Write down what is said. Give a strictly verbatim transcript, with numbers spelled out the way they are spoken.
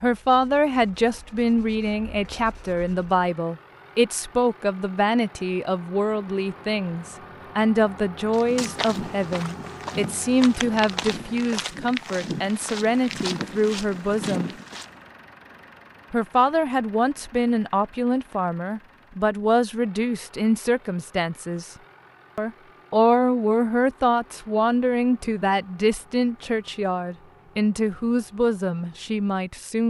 Her father had just been reading a chapter in the Bible. It spoke of the vanity of worldly things and of the joys of heaven. It seemed to have diffused comfort and serenity through her bosom. Her father had once been an opulent farmer, but was reduced in circumstances. Or, or were her thoughts wandering to that distant churchyard, into whose bosom she might soon